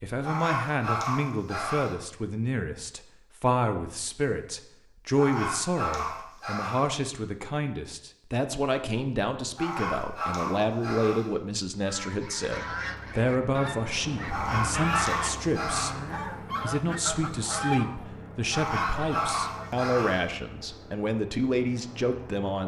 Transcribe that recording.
If ever my hand hath mingled the furthest with the nearest, fire with spirit, joy with sorrow, and the harshest with the kindest. That's what I came down to speak about, and the lad related what Mrs. Nestor had said. There above are sheep and sunset strips. Is it not sweet to sleep? The shepherd pipes on their rations, and when the two ladies joked them on